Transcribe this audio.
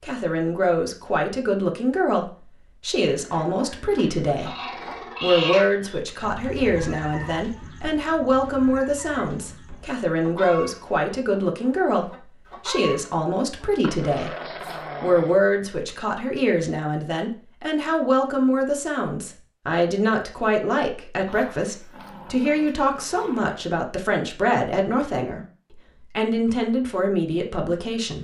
Catherine grows quite a good-looking girl. She is almost pretty today," were words which caught her ears now and then, and how welcome were the sounds. "Catherine grows quite a good-looking girl. She is almost pretty today," were words which caught her ears now and then, and how welcome were the sounds. "I did not quite like, at breakfast, to hear you talk so much about the French bread at Northanger," and intended for immediate publication.